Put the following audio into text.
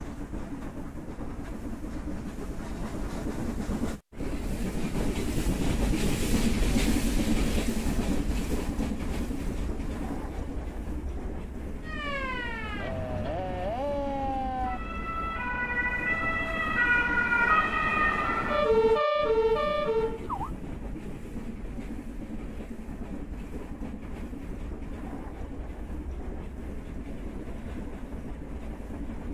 (no speech)